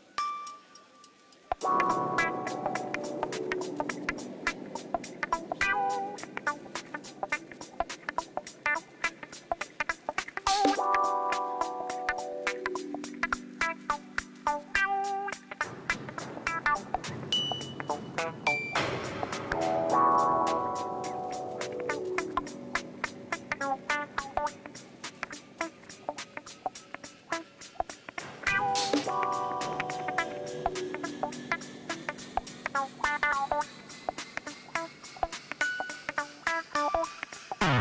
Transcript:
(no speech)